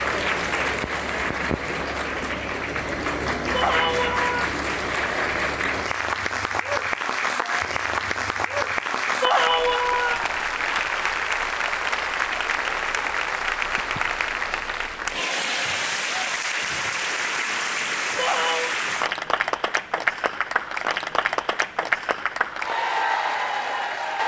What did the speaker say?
(no speech)